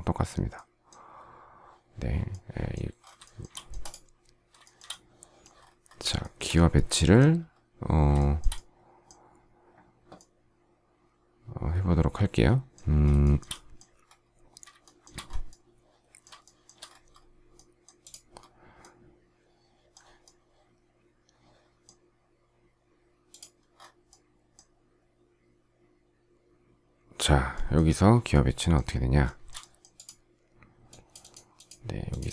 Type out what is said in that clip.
똑같습니다. 네, 자, 기와 배치를 해보도록 할게요. 자, 여기서 기와 배치는 어떻게 되냐? 네, 여기